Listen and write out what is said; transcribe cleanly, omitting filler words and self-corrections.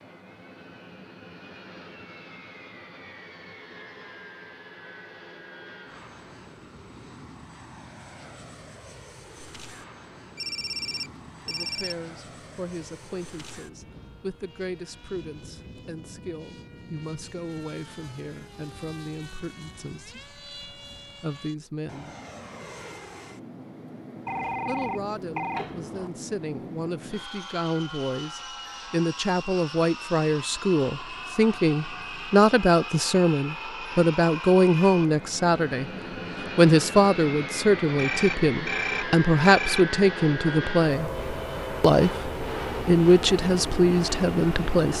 Affairs for his acquaintances with the greatest prudence and skill. You must go away from here and from the impertinences of these men. Little Rawdon was then sitting, one of 50 gown boys, in the chapel of Whitefriars School, thinking not about the sermon, but about going home next Saturday, when his father would certainly tip him, and perhaps would take him to the play. Life in which it has pleased heaven to place